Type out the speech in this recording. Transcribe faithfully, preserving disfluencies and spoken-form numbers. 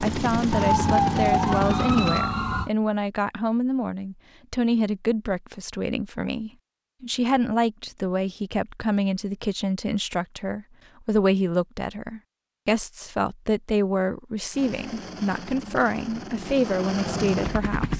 I found that I slept there as well as anywhere, and when I got home in the morning, Tony had a good breakfast waiting for me. She hadn't liked the way he kept coming into the kitchen to instruct her, or the way he looked at her. Guests felt that they were receiving, not conferring, a favor when they stayed at her house.